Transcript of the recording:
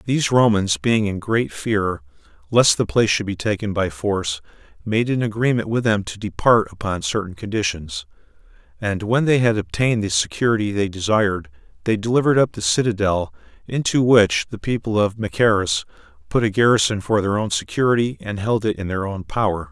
These Romans, being in great fear, lest the place should be taken by force, made an agreement with them to depart upon certain conditions. And when they had obtained the security they desired, they delivered up the citadel, into which the people of Machaerus put a garrison for their own security, and held it in their own power.